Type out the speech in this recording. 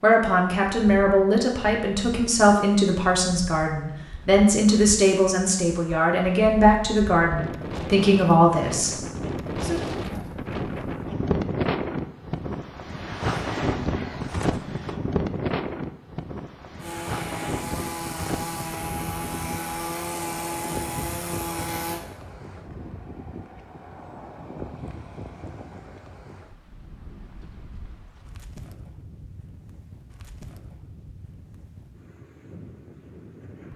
Whereupon Captain Marable lit a pipe and took himself into the parson's garden, thence into the stables and stable yard, and again back to the garden, thinking of all this.